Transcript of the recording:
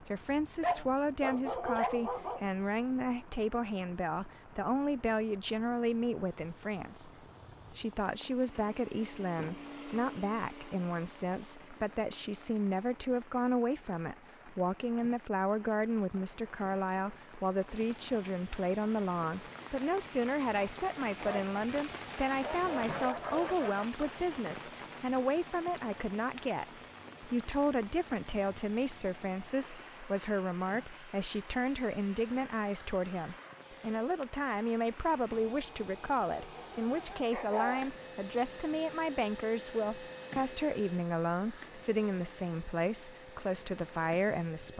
Sir Francis swallowed down his coffee and rang the table handbell, the only bell you generally meet with in France. She thought she was back at East Lynne, not back in one sense, but that she seemed never to have gone away from it, walking in the flower garden with Mr. Carlyle while the 3 children played on the lawn. But no sooner had I set my foot in London than I found myself overwhelmed with business, and away from it I could not get. "You told a different tale to me, Sir Francis," was her remark as she turned her indignant eyes toward him. "In a little time you may probably wish to recall it, in which case a line addressed to me at my banker's will..." Passed her evening alone, sitting in the same place, close to the fire and the